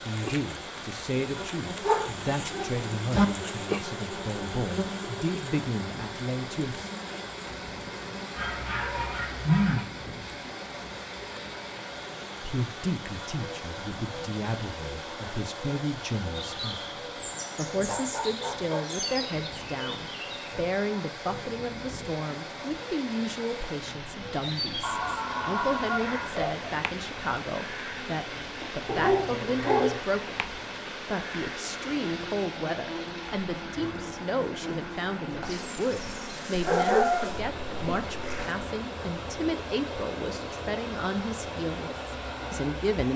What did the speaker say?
Indeed, to say the truth, that trade in money between Exeter and Bol did begin at late youth. He deeply tinctured with the diablerie of this very journey's fun. The horses stood still with their heads down, bearing the buffeting of the storm with the usual patience of dumb beasts. Uncle Henry had said, back in Chicago, that the back of winter was broken, but the extreme cold weather and the deep snow she had found in the big woods made Nan forget that March was passing and timid April was treading on his heels.